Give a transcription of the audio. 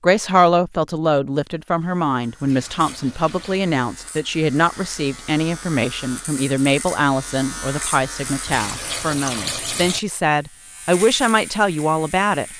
Grace Harlow felt a load lifted from her mind when Miss Thompson publicly announced that she had not received any information from either Mabel Allison or the Pi Sigma Tau for a moment. Then she said, "I wish I might tell you all about it,